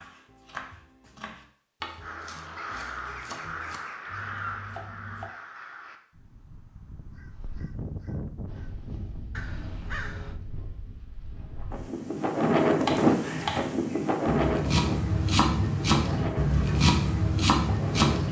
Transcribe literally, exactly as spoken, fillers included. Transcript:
(no speech)